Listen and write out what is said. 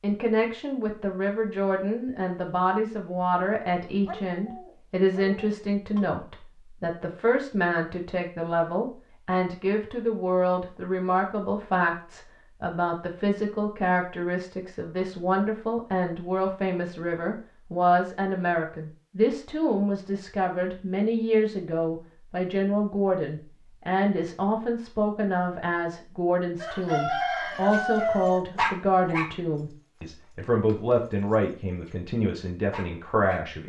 In connection with the River Jordan and the bodies of water at each end, it is interesting to note that the first man to take the level and give to the world the remarkable facts about the physical characteristics of this wonderful and world-famous river was an American. This tomb was discovered many years ago by General Gordon and is often spoken of as Gordon's tomb, also called the Garden Tomb. And from both left and right came the continuous and deafening crash of